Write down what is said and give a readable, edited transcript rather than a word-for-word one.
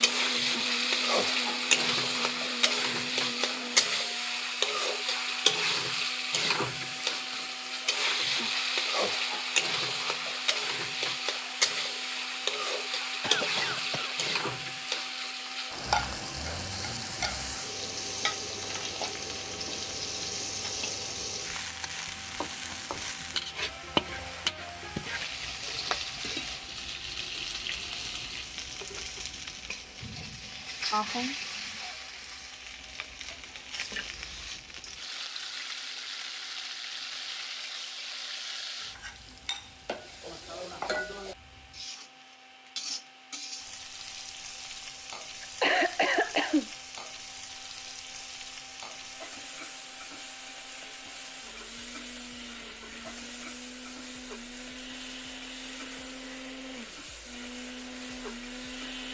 Coughing.